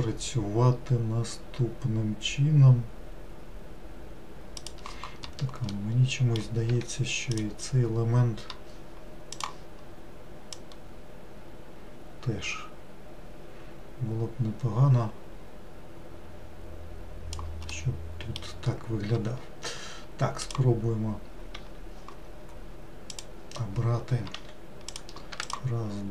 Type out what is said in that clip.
працювати наступним чином. Так, мені чомусь здається, що і цей елемент теж було б непогано, щоб тут так виглядав. Так, спробуємо обрати. Раз,